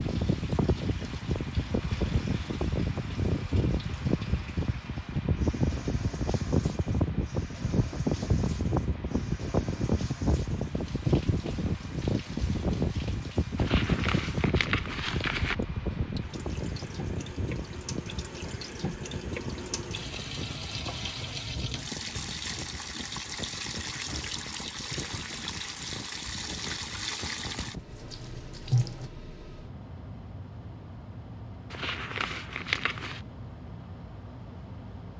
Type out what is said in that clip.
(no speech)